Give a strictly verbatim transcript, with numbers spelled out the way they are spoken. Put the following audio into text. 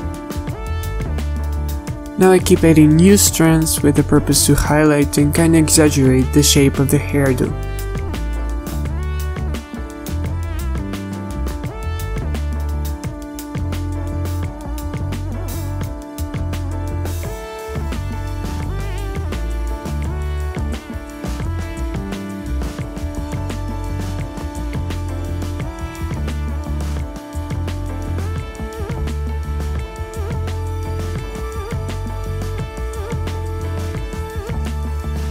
Now I keep adding new strands with the purpose to highlight and kinda exaggerate the shape of the hairdo.